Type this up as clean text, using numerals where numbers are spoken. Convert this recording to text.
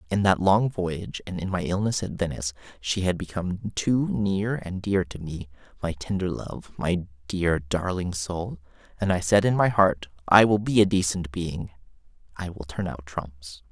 In that long voyage and in my illness at Venice, she had become too near and dear to me, my tender love, my dear darling soul, and I said in my heart, I will be a decent being. I will turn out trumps.